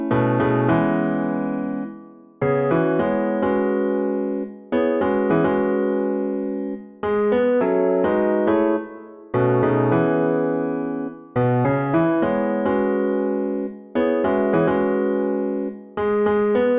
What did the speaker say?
(no speech)